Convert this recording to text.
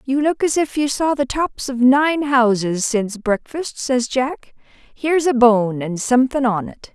"You look as if you saw the tops of 9 houses since breakfast," says Jack. "Here's a bone and something on it."